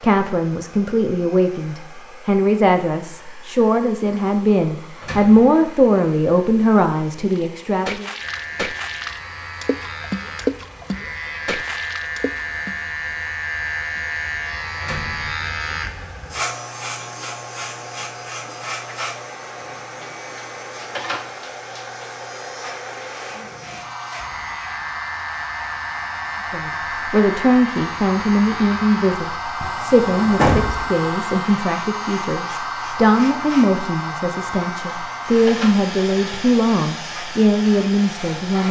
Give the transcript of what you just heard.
Catherine was completely awakened. Henry's address, short as it had been, had more thoroughly opened her eyes to the extravagant. Where the turnkey found him in the evening visit, sitting with fixed gaze and contracted features, dumb and motionless as a statue, feared he had delayed too long ere he administered the remedy.